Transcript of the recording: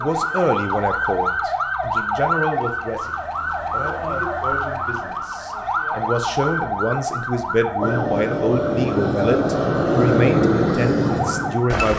It was early when I called, and the general was dressing, but I needed urgent business, and was shown at once into his bedroom by an old negro valet who remained in attendance during my